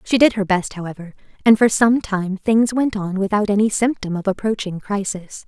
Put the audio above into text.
She did her best, however, and for some time things went on without any symptom of approaching crisis.